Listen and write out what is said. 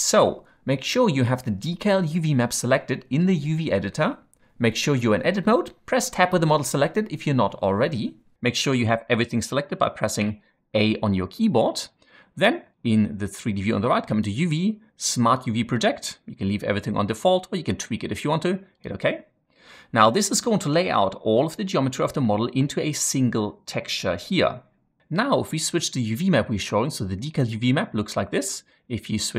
So make sure you have the decal UV map selected in the UV editor. Make sure you're in edit mode. Press tab with the model selected if you're not already. Make sure you have everything selected by pressing A on your keyboard. Then in the 3D view on the right, come into UV, Smart UV Project. You can leave everything on default or you can tweak it if you want to. Hit OK. Now this is going to lay out all of the geometry of the model into a single texture here. Now if we switch the UV map we're showing, so the decal UV map looks like this. If you switch